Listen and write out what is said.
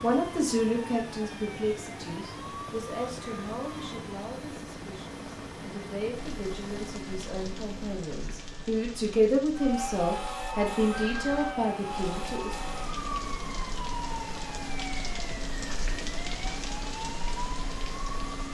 One of the Zulu captain's perplexities was as to how he should lull the suspicions and evade the vigilance of his own companions, who, together with himself, had been detailed by the king to